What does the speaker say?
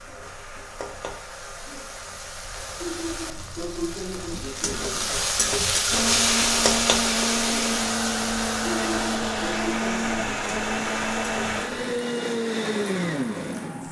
(no speech)